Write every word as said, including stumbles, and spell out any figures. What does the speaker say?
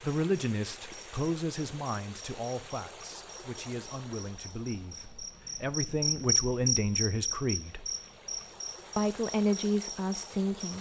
The religionist closes his mind to all facts which he is unwilling to believe, everything which will endanger his creed. Vital energies are sinking.